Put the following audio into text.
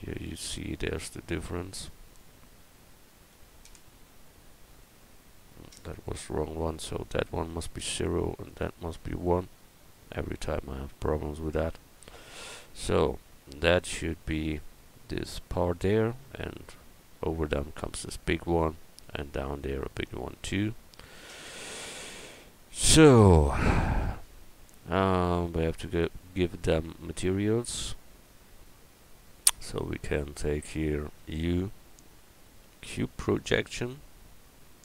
Here you see there's the difference. That was the wrong one, so that one must be 0 and that must be 1. Every time I have problems with that. So that should be this part there, and over them comes this big one, and down there a big one too. So we have to give them materials. So we can take here U cube projection,